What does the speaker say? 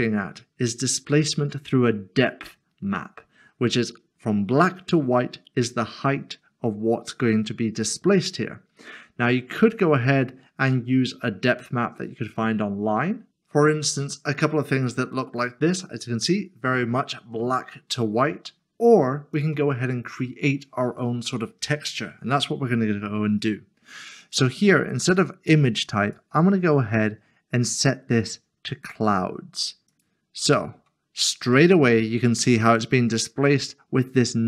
at is displacement through a depth map, which is from black to white is the height of what's going to be displaced here. Now you could go ahead and use a depth map that you could find online. For instance, a couple of things that look like this, as you can see, very much black to white. Or we can go ahead and create our own sort of texture, and that's what we're going to go and do. So here, instead of image type, I'm going to go ahead and set this to clouds. So straight away, you can see how it's being displaced with this